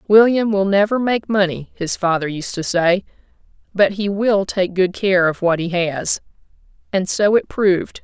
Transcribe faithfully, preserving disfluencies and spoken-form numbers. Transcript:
William will never make money, his father used to say, but he will take good care of what he has. And so it proved.